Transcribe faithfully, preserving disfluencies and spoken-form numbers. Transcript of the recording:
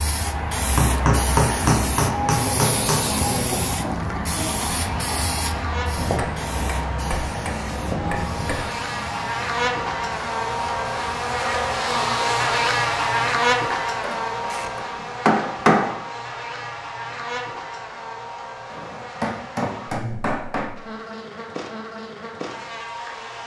(no speech)